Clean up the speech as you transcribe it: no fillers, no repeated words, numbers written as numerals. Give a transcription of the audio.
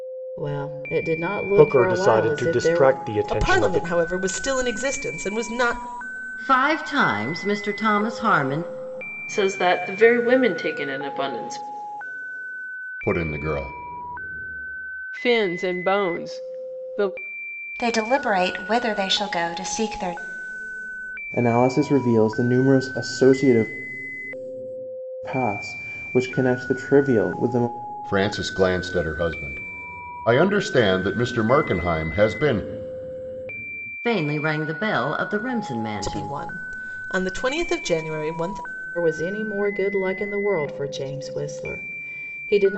Well, it did not look for a while decided to distract the attention. A parliament, however, was still in existence and was not. 5 times Mr. Thomas Harmon says that the very women take it in abundance. Put in the girl. Fins and bones. They deliberate whither they shall go to seek their. Analysis reveals the numerous associative paths which connect the trivial with the. Frances glanced at her husband. I understand that Mr. Markenheim has been. Vainly rang the bell of the Remsen mansion. To be won. On the 20th of January, there was any more good luck in the world for James Whistler. He did not